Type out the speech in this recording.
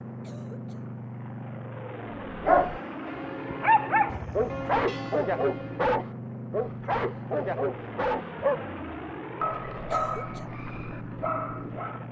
(no speech)